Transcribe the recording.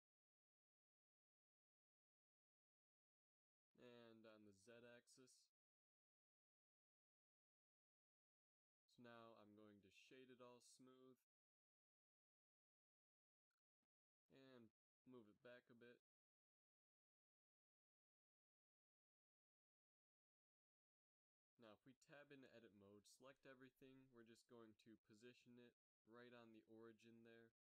And on the Z-axis. So now I'm going to shade it all smooth. And move it back a bit. Now if we tab into edit mode, select everything, we're just going to position it right on the origin there.